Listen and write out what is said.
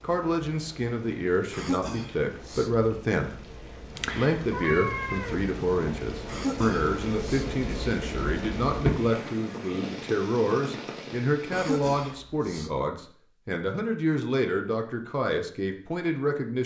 Cartilage and skin of the ear should not be thick, but rather thin. Length of ear from 3 to 4 inches. Foreigners in the 15th century did not neglect to include terroirs in her catalogue of sporting dogs, and 100 years later Dr. Caius gave pointed recognition